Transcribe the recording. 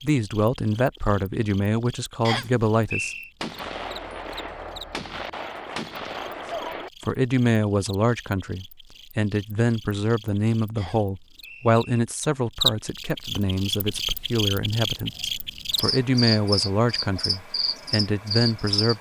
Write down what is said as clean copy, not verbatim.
These dwelt in that part of Idumea which is called Gebalitis. For Idumea was a large country, and it then preserved the name of the whole, while in its several parts it kept the names of its peculiar inhabitants. For Idumea was a large country, and it then preserved